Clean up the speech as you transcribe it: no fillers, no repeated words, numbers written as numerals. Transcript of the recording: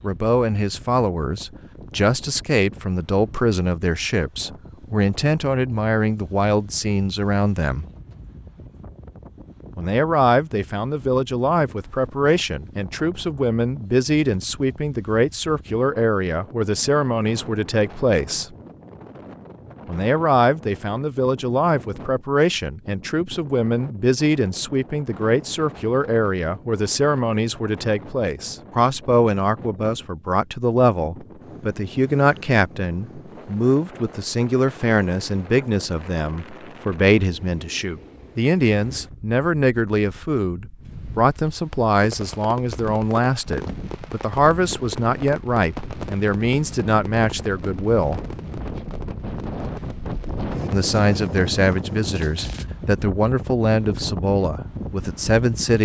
Ribaut and his followers, just escaped from the dull prison of their ships, were intent on admiring the wild scenes around them. When they arrived, they found the village alive with preparation, and troops of women busied in sweeping the great circular area where the ceremonies were to take place. When they arrived, they found the village alive with preparation, and troops of women busied in sweeping the great circular area where the ceremonies were to take place. Crossbow and arquebus were brought to the level, but the Huguenot captain, moved with the singular fairness and bigness of them, forbade his men to shoot. The Indians, never niggardly of food, brought them supplies as long as their own lasted, but the harvest was not yet ripe, and their means did not match their goodwill. The signs of their savage visitors, that the wonderful land of Cibola, with its 7 cities,